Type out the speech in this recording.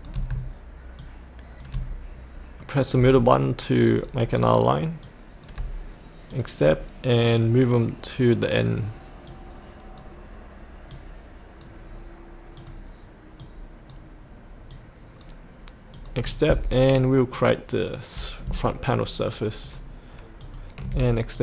Press the middle button to make another line, accept, and move them to the end. Accept, and we'll create the front panel surface, and accept.